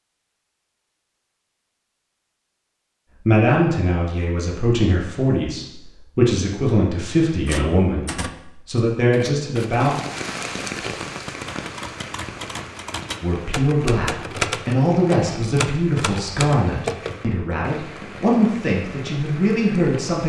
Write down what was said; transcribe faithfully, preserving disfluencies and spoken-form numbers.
Madame Thénardier was approaching her forties, which is equivalent to fifty in a woman, so that there existed about were pure black, and all the rest was a beautiful scarlet. Peter Rabbit, one would think that you had really heard something